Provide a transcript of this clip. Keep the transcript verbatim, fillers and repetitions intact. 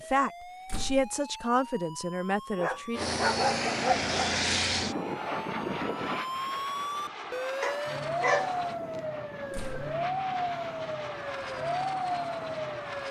In fact, she had such confidence in her method of treating